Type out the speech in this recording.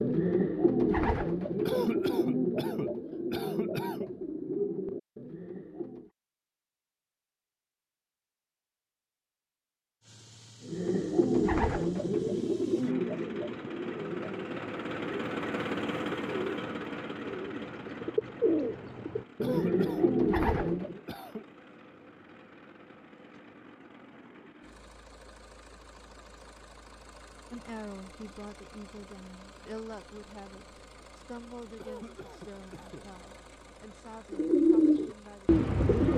An arrow, he brought the eagle down. Ill luck would have it. Stumbled against its stone and died, and sadly, profited by the